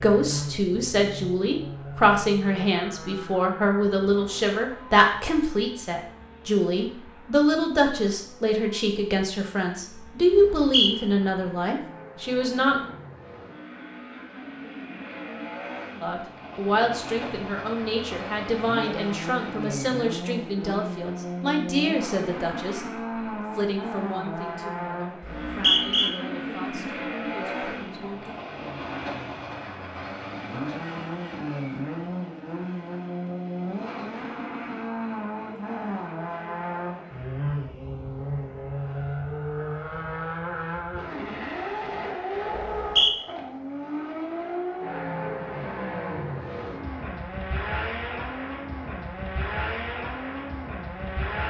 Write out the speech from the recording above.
"Goes to?" said Julie, crossing her hands before her with a little shiver. "That completes it, Julie." The little Duchess laid her cheek against her friend's. "Do you believe in another life?" She was not loved. A wild strength in her own nature had divined and shrunk from a similar strength in Delafield's. "My dear," said the Duchess, flitting from one thing to another, frowning with a little thought storm whose curtains won't go.